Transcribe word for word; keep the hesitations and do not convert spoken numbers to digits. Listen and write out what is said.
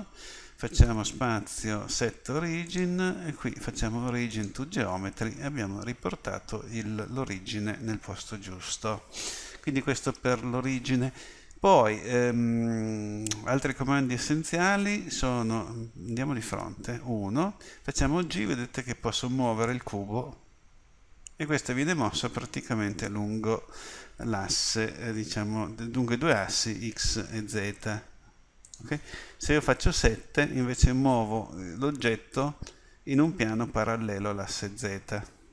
facciamo spazio set origin e qui facciamo origin to geometry e abbiamo riportato l'origine nel posto giusto. Quindi questo per l'origine. Poi ehm, altri comandi essenziali sono, andiamo di fronte, uno, facciamo G, vedete che posso muovere il cubo e questo viene mosso praticamente lungo l'asse, eh, diciamo, lungo i due assi X e Z. Okay? Se io faccio sette, invece muovo l'oggetto in un piano parallelo all'asse Z.